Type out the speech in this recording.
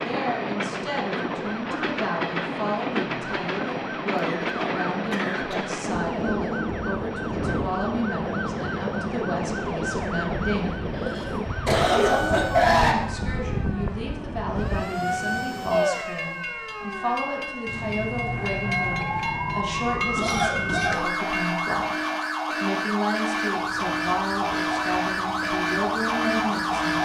There, instead of returning to the valley, follow the Tioga Road around the northwest side of the lake, over to the Tuolumne Meadows, and up to the west base of Mount Damon. As an excursion, you leave the valley by the Yosemite Falls Trail and follow it to the Tioga Wagon Road, a short distance east of the Camouflage, making landscapes so wild, extravagant, bewildering, and